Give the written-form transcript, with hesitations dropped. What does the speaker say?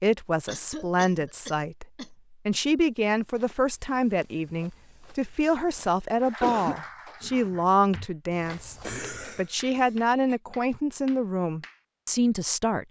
It was a splendid sight, and she began for the first time that evening to feel herself at a ball. She longed to dance, but she had not an acquaintance in the room. Scene to start.